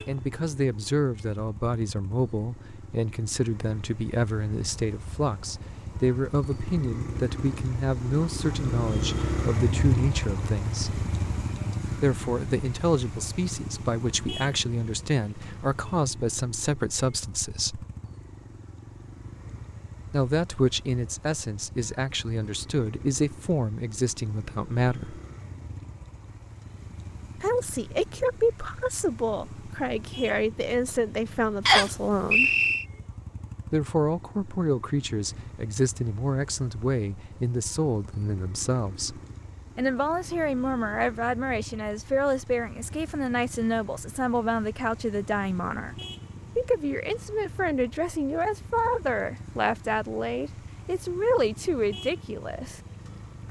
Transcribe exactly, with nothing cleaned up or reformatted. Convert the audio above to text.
And because they observed that all bodies are mobile, and considered them to be ever in a state of flux, they were of opinion that we can have no certain knowledge of the true nature of things. Therefore, the intelligible species by which we actually understand are caused by some separate substances. Now that which in its essence is actually understood is a form existing without matter. Elsie, it can't be possible, cried Carrie the instant they found the pulse alone. Therefore all corporeal creatures exist in a more excellent way in the soul than in themselves. An involuntary murmur of admiration at his fearless bearing escaped from the knights and nobles assembled round the couch of the dying monarch. Think of your intimate friend addressing you as father, laughed Adelaide. It's really too ridiculous.